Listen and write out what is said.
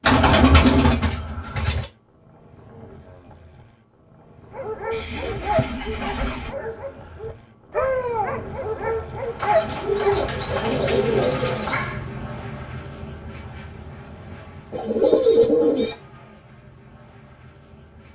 (no speech)